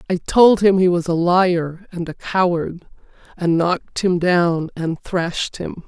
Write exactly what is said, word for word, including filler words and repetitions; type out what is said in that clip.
I told him he was a liar and a coward, and knocked him down and thrashed him.